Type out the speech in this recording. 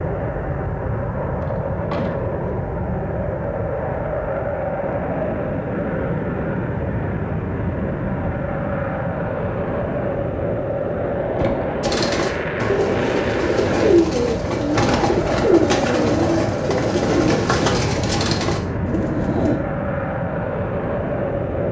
(no speech)